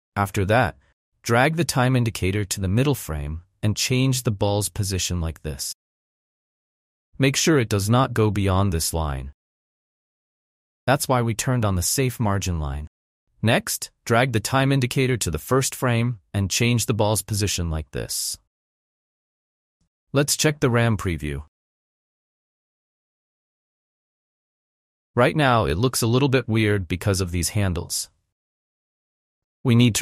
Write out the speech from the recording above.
After that, drag the time indicator to the middle frame and change the ball's position like this. Make sure it does not go beyond this line. That's why we turned on the safe margin line. Next, drag the time indicator to the first frame and change the ball's position like this. Let's check the RAM preview. Right now, it looks a little bit weird because of these handles. We need to